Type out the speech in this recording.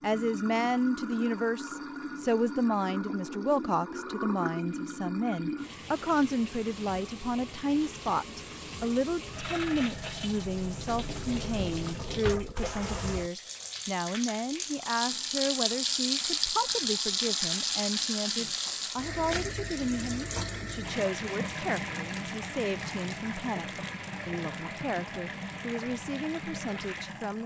As is man to the universe, so was the mind of Mr. Wilcox to the minds of some men, a concentrated light upon a tiny spot, a little 10-minute moving self-contained through the 20 years. Now and then he asked her whether she could possibly forgive him, and she answered, "I have already forgiven you, Henry." She chose her words carefully, and she saved him from panic. In love and character, she was receiving a percentage from